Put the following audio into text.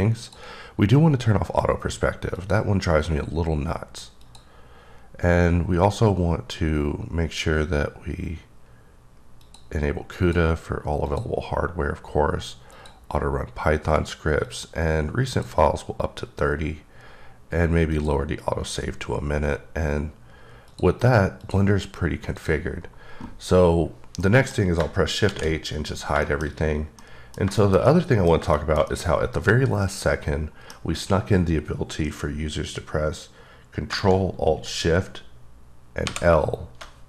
we do want to turn off auto perspective. That one drives me a little nuts. And we also want to make sure that we enable CUDA for all available hardware, of course, auto run Python scripts, and recent files will up to 30, and maybe lower the autosave to a minute. And with that, Blender is pretty configured. So the next thing is I'll press Shift H and just hide everything. And so the other thing I want to talk about is how at the very last second, we snuck in the ability for users to press Control Alt Shift and L